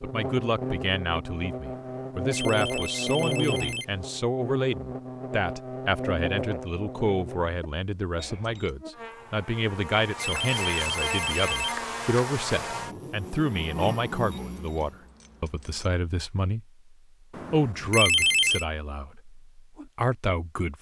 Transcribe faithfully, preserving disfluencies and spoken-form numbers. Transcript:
But my good luck began now to leave me, for this raft was so unwieldy and so overladen that, after I had entered the little cove where I had landed the rest of my goods, not being able to guide it so handily as I did the others, it overset and threw me and all my cargo into the water. Up at the sight of this money, "O drug," said I aloud, "what art thou good